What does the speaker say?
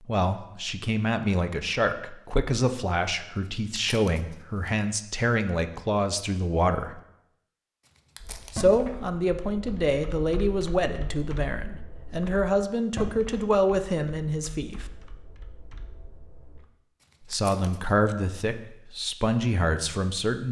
Well, she came at me like a shark, quick as a flash, her teeth showing, her hands tearing like claws through the water. So, on the appointed day, the lady was wedded to the Baron, and her husband took her to dwell with him in his fief. Saw them carve the thick, spongy hearts from certain